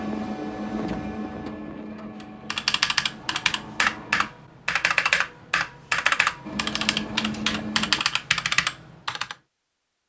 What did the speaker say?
(no speech)